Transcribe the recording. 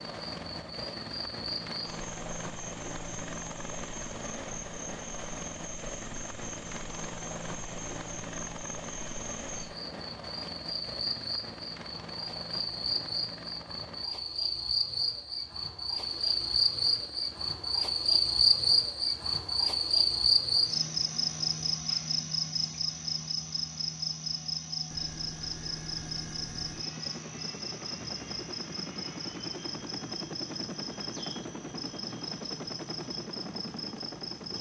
(no speech)